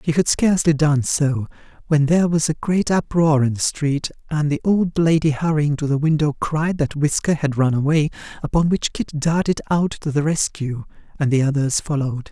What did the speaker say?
He had scarcely done so, when there was a great uproar in the street, and the old lady hurrying to the window cried that Whisker had run away, upon which Kit darted out to the rescue, and the others followed.